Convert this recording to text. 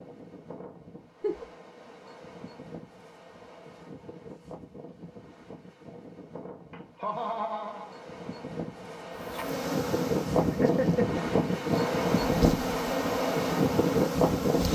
(no speech)